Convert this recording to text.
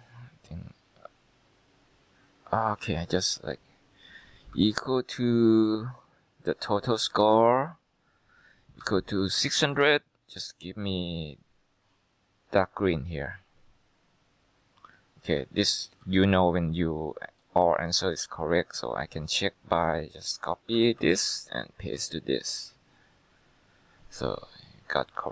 I think okay, I just like equal to the total score equal to 600. Just give me dark green here. Okay, this you know when our answer is correct, so I can check by just copy this and paste to this. So got correct.